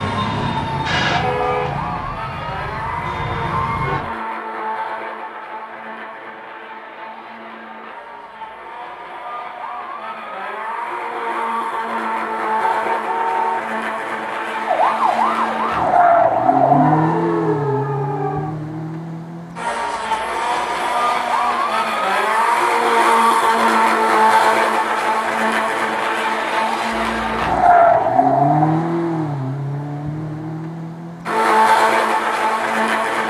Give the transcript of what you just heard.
(no speech)